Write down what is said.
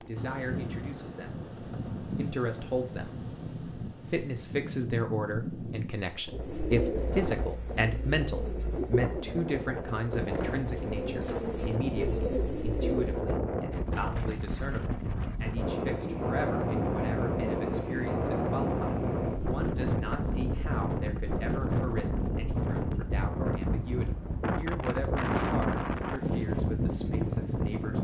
Desire introduces them. Interest holds them. Fitness fixes their order and connection. If physical and mental meant two different kinds of intrinsic nature, immediately, intuitively, and infallibly discernible, and each fixed forever in whatever bit of experience it qualified, one does not see how there could ever have arisen any room for doubt or ambiguity. Here, whatever is hard interferes with the space its neighbors